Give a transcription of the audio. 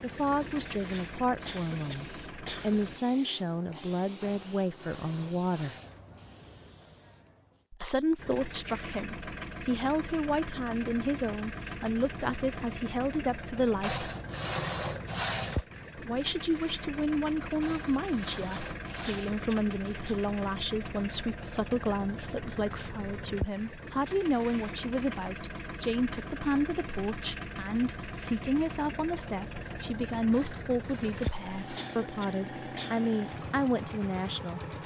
The fog was driven apart for a moment, and the sun shone a blood-red wafer on the water. A sudden thought struck him. He held her white hand in his own and looked at it as he held it up to the light. "Why should you wish to win one corner of mine?" she asked, stealing from underneath her long lashes one sweet subtle glance that was like fire to him. Hardly knowing what she was about, Jane took the pan to the porch and, seating herself on the step, she began most awkwardly to pare. "I went to the National.